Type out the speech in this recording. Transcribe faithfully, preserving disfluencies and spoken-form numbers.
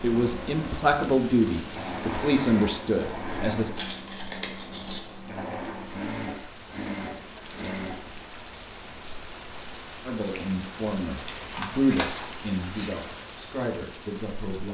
It was implacable duty. The police understood. As the verbal informer, Brutus in Dido, Scriber, the